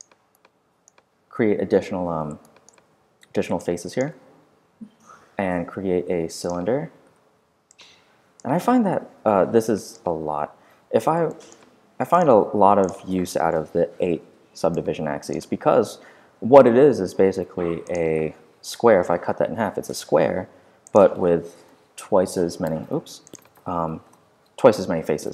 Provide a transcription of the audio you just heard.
create additional faces here and create a cylinder. And I find that this is a lot. I find a lot of use out of the 8 subdivision axes, because what it is basically a square. If I cut that in half, it's a square, but with twice as many faces.